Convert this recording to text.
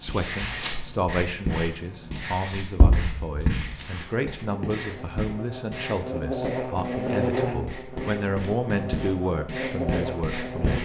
sweating, starvation wages, armies of unemployed, and great numbers of the homeless and shelterless are inevitable when there are more men to do work than there's work for men.